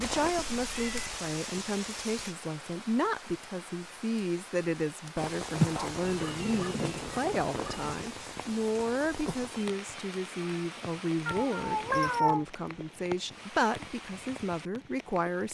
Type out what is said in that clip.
The child must leave his play and come to take his lesson, not because he sees that it is better for him to learn to read than to play all the time, nor because he is to receive a reward in the form of compensation, but because his mother requires